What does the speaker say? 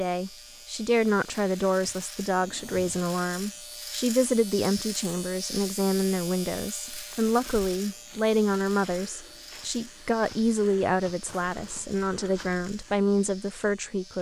day. She dared not try the doors lest the dog should raise an alarm. She visited the empty chambers and examined their windows, and luckily, lighting on her mother's, she got easily out of its lattice and onto the ground by means of the fir tree